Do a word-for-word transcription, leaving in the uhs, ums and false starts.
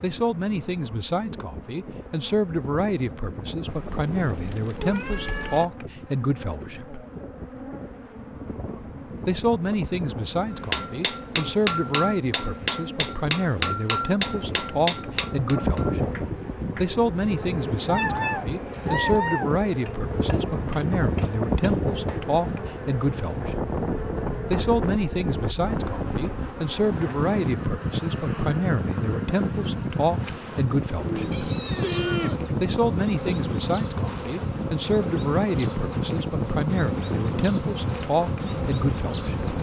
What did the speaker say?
They sold many things besides coffee and served a variety of purposes, but primarily they were temples of talk and good fellowship. They sold many things besides coffee and served a variety of purposes, but primarily they were temples of talk and good fellowship. They sold many things besides coffee and served a variety of purposes, but primarily they were temples of talk and good fellowship. They sold many things besides coffee and served a variety of purposes, but primarily they were temples of talk and good fellowship. They sold many things besides coffee and served a variety of purposes, but primarily they were temples of talk and good fellowship.